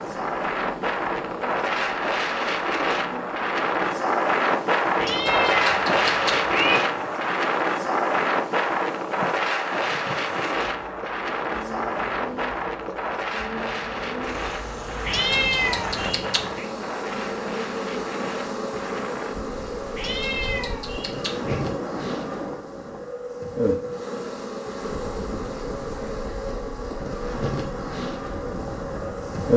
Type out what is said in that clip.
(no speech)